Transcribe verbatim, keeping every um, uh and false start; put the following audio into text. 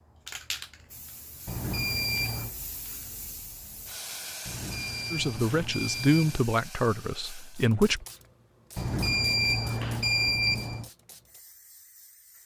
Of the wretches doomed to Black Tartarus, in which